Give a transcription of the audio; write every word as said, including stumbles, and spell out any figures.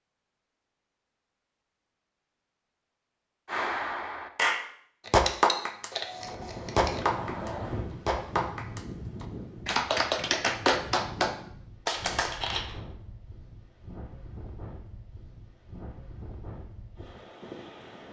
(no speech)